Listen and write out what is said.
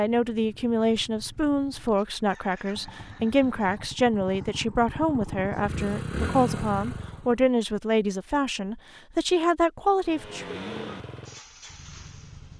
I noted the accumulation of spoons, forks, nutcrackers, and gimcracks generally that she brought home with her after her calls upon, or dinners with ladies of fashion, that she had that quality of